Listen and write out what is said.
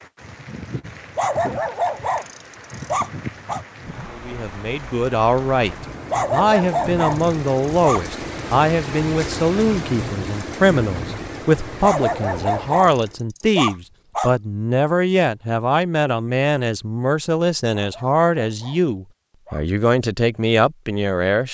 We have made good our right. I have been among the lowest. I have been with saloon-keepers and criminals, with publicans and harlots and thieves, but never yet have I met a man as merciless and as hard as you." "Are you going to take me up in your airship?"